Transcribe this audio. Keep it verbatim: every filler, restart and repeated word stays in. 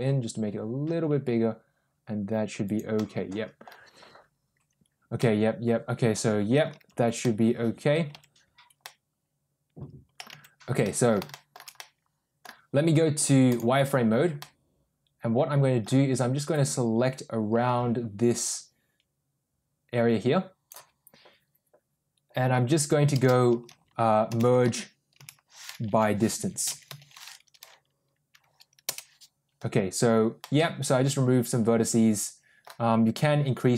in just to make it a little bit bigger, and that should be okay. Yep. Okay, yep, yep. Okay, so yep, that should be okay. Okay, so let me go to wireframe mode, and what I'm going to do is I'm just going to select around this area here, and I'm just going to go uh, merge by distance. Okay, so yep, so I just removed some vertices. Um, you can increase